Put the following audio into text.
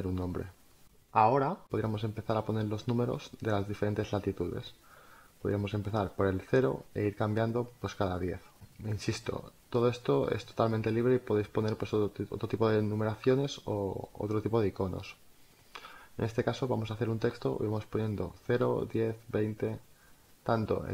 un nombre. Ahora podríamos empezar a poner los números de las diferentes latitudes. Podríamos empezar por el 0 e ir cambiando pues cada 10. Insisto, todo esto es totalmente libre y podéis poner pues otro tipo de numeraciones o otro tipo de iconos. En este caso vamos a hacer un texto y vamos poniendo 0, 10, 20, tanto